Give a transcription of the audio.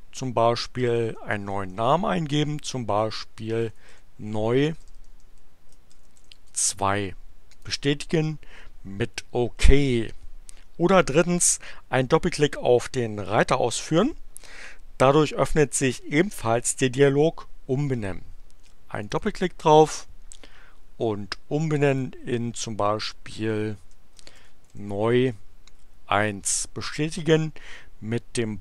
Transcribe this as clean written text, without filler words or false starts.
zum Beispiel einen neuen Namen eingeben, zum Beispiel neu 2. Bestätigen mit OK. Oder drittens, einen Doppelklick auf den Reiter ausführen. Dadurch öffnet sich ebenfalls der Dialog Umbenennen. Ein Doppelklick drauf und umbenennen in zum Beispiel neu 1. Bestätigen mit dem